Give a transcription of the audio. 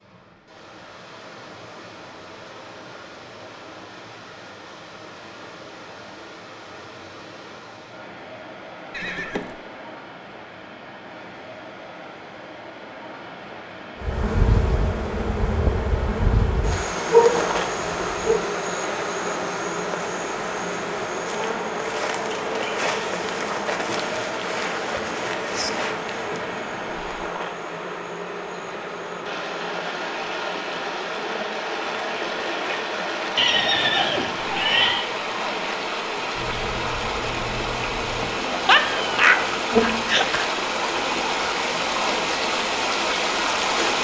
(no speech)